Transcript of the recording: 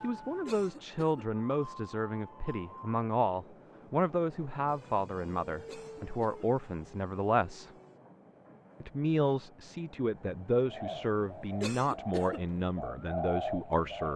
He was one of those children most deserving of pity among all, one of those who have father and mother, and who are orphans nevertheless. At meals, see to it that those who serve be not more in number than those who are served.